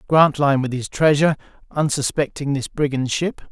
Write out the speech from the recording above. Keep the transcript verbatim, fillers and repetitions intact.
Grant lying with his treasure, unsuspecting this brigand ship.